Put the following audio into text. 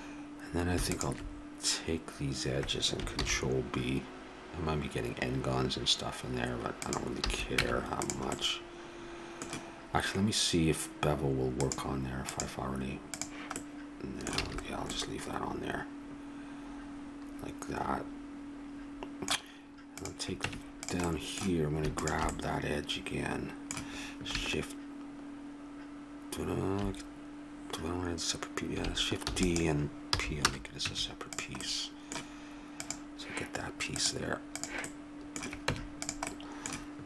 And then I think I'll take these edges and Control B. I might be getting N-gons and stuff in there, but I don't really care how much. Actually, let me see if bevel will work on there, if I've already... No, yeah, I'll just leave that on there. Like that. I'll take down here, I'm going to grab that edge again. Shift... separate piece. Yeah, Shift D and P and make it as a separate piece. So get that piece there.